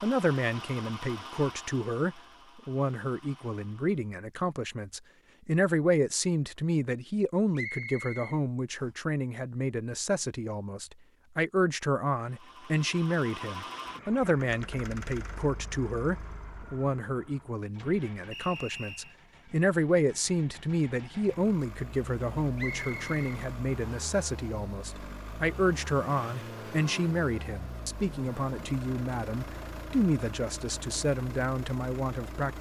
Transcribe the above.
Another man came and paid court to her, one her equal in breeding and accomplishments. In every way it seemed to me that he only could give her the home which her training had made a necessity almost. I urged her on, and she married him. Another man came and paid court to her, one her equal in breeding and accomplishments. In every way it seemed to me that he only could give her the home which her training had made a necessity almost. I urged her on, and she married him. Speaking upon it to you, madam, do me the justice to set him down to my want of practice.